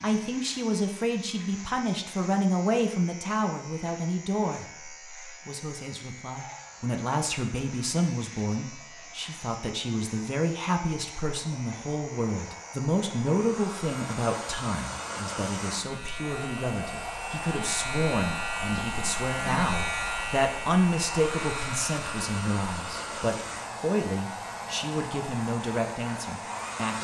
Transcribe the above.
I think she was afraid she'd be punished for running away from the tower without any door, was Jose's reply. When at last her baby son was born, she thought that she was the very happiest person in the whole world. The most notable thing about time is that it is so purely relative. He could have sworn, and he could swear now, that unmistakable consent was in her eyes. But coyly, she would give him no direct answer.